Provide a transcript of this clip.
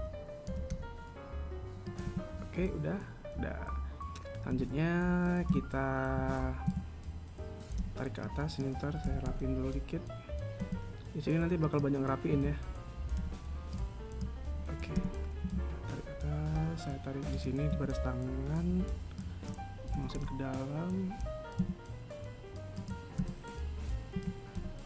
Oke, udah. Selanjutnya kita tarik ke atas. Ini ntar saya rapiin dulu dikit. Di sini nanti bakal banyak ngerapiin ya. Oke, tarik ke atas. Saya tarik di sini di baris tangan, masukin ke dalam.